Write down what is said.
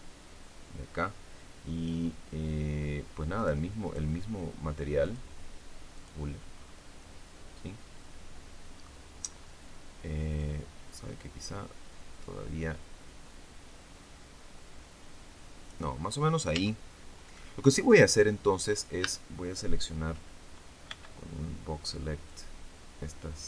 de acá. Y pues nada, el mismo material, ¿sí? Sabe que quizá todavía no, más o menos ahí. Lo que sí voy a hacer entonces es voy a seleccionar con un box select estas